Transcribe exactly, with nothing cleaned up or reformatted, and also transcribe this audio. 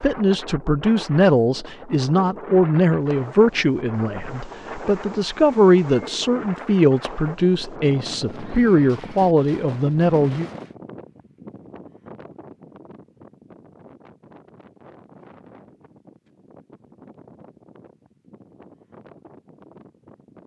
fitness to produce nettles is not ordinarily a virtue in land, but the discovery that certain fields produce a superior quality of the nettle you